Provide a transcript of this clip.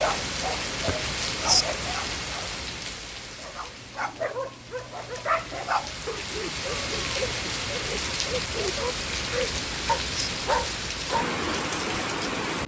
(no speech)